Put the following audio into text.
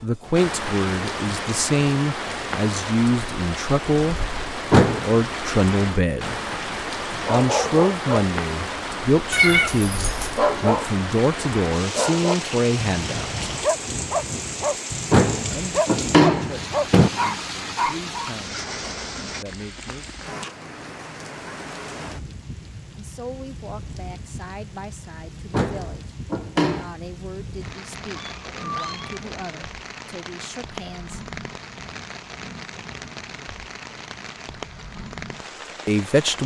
The quaint word is the same as used in truckle or trundle bed. On Shrove Monday, Yorkshire kids went from door to door singing for a handout. And so we walked back side by side to the village. Not a word did we speak from one to the other till we shook hands. A vegetable